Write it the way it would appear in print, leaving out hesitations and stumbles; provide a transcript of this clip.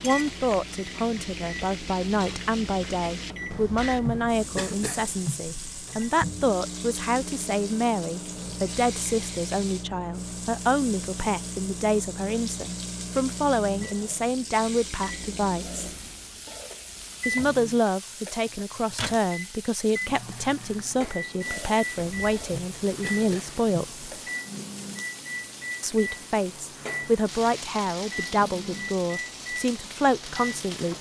One thought had haunted her both by night and by day, with monomaniacal incessancy, and that thought was how to save Mary, her dead sister's only child, her own little pet in the days of her innocence, from following in the same downward path to vice. His mother's love had taken a cross turn because he had kept the tempting supper she had prepared for him waiting until it was nearly spoilt. Sweet face, with her bright hair all bedabbled with gore, seemed to float constantly